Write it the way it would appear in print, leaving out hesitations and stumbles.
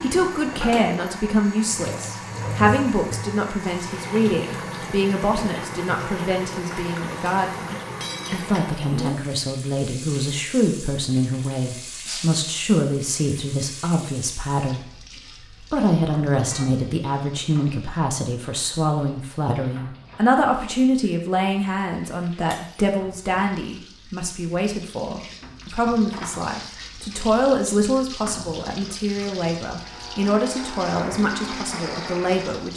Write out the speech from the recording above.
He took good care not to become useless. Having books did not prevent his reading. Being a botanist did not prevent his being a gardener. I thought the cantankerous old lady, who was a shrewd person in her way, must surely see through this obvious pattern. But I had underestimated the average human capacity for swallowing flattery. Another opportunity of laying hands on that devil's dandy must be waited for. The problem of his life: to toil as little as possible at material labour, in order to toil as much as possible at the labour which